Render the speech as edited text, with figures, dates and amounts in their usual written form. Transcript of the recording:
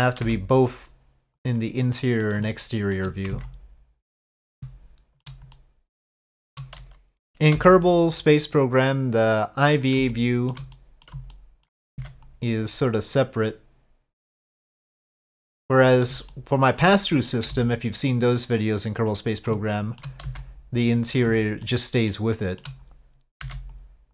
have to be both in the interior and exterior view. In Kerbal Space Program, the IVA view is sort of separate. Whereas for my pass-through system, if you've seen those videos in Kerbal Space Program, the interior just stays with it.